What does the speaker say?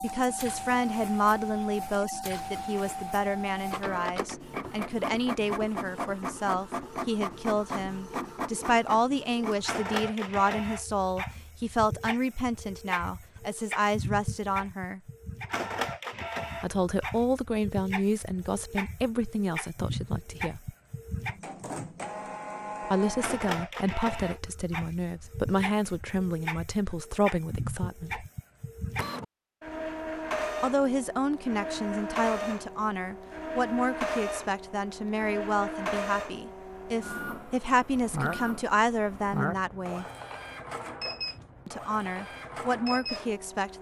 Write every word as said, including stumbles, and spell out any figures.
because his friend had maudlinly boasted that he was the better man in her eyes, and could any day win her for himself, he had killed him. Despite all the anguish the deed had wrought in his soul, he felt unrepentant now, as his eyes rested on her. I told her all the Greenvale news and gossip and everything else I thought she'd like to hear. I lit a cigar and puffed at it to steady my nerves, but my hands were trembling and my temples throbbing with excitement. Although his own connections entitled him to honor, what more could he expect than to marry wealth and be happy, if if happiness could come to either of them in that way? To honor, what more could he expect